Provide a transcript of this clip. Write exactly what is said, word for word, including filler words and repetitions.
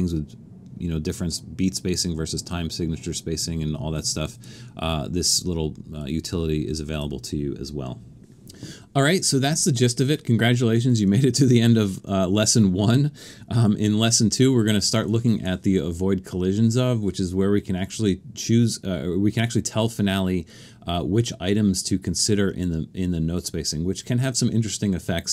with, you know, different beat spacing versus time signature spacing and all that stuff, uh, this little uh, utility is available to you as well. All right, so that's the gist of it. Congratulations, you made it to the end of uh, lesson one. Um, in lesson two, we're going to start looking at the avoid collisions of, which is where we can actually choose, uh, we can actually tell Finale uh, which items to consider in the in the note spacing, which can have some interesting effects.